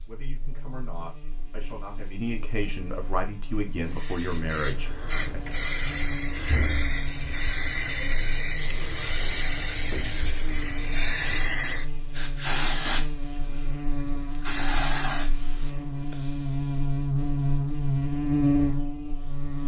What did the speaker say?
Whether you can come or not, I shall not have any occasion of writing to you again before your marriage.